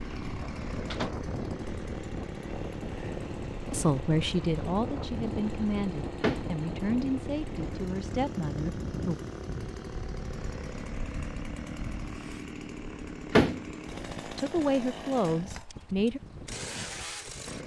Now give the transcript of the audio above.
Where she did all that she had been commanded and returned in safety to her stepmother. Took away her clothes, made her